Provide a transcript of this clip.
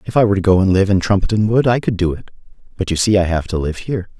If I were to go and live in Trumpeton Wood, I could do it. But you see, I have to live here.